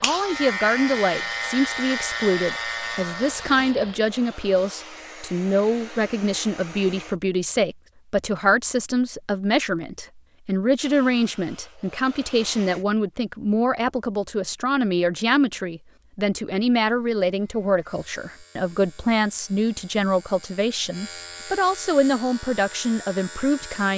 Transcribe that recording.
All idea of garden delight seems to be excluded, as this kind of judging appeals to no recognition of beauty for beauty's sake, but to hard systems of measurement and rigid arrangement and computation that one would think more applicable to astronomy or geometry than to any matter relating to horticulture, of good plants new to general cultivation, but also in the home production of improved kinds